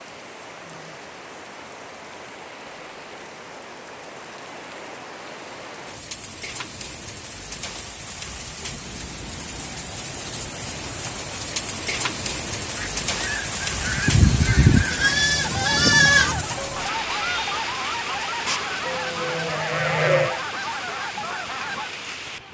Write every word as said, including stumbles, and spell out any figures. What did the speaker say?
(no speech)